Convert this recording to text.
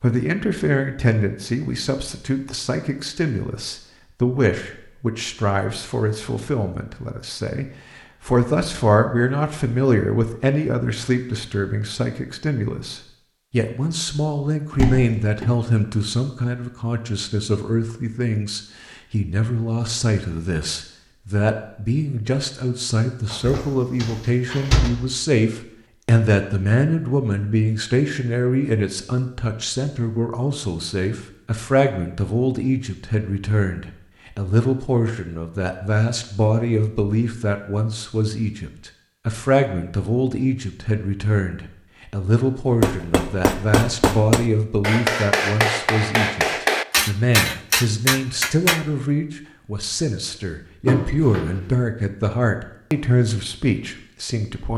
For the interfering tendency, we substitute the psychic stimulus, the wish, which strives for its fulfillment, let us say, for thus far we are not familiar with any other sleep-disturbing psychic stimulus. Yet one small link remained that held him to some kind of consciousness of earthly things. He never lost sight of this, that, being just outside the circle of evocation, he was safe, and that the man and woman, being stationary in its untouched center, were also safe. A fragment of old Egypt had returned, a little portion of that vast body of belief that once was Egypt. A fragment of old Egypt had returned, a little portion of that vast body of belief that once was Egypt. The man, his name still out of reach, was sinister, impure, and dark at the heart. Many turns of speech seemed to point